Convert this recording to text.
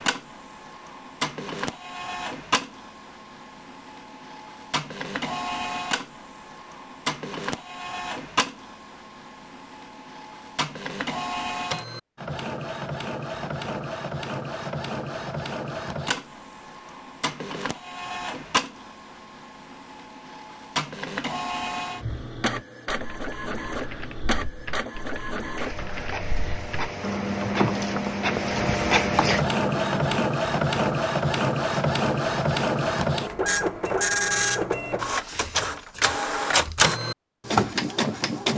(no speech)